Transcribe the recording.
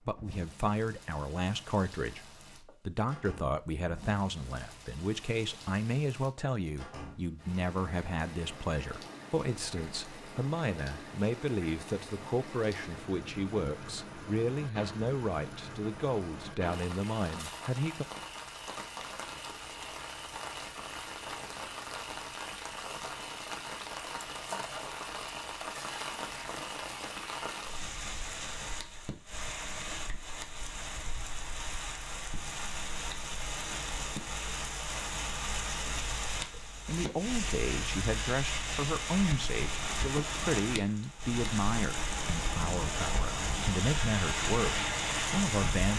But we had fired our last cartridge. The doctor thought we had 1,000 left, in which case I may as well tell you, you'd never have had this pleasure. For instance, a miner may believe that the corporation for which he works really has no right to the gold down in the mine. Had he got... In the old days, she had dressed for her own sake, to look pretty and be admired, and our power. And to make matters worse, some of our band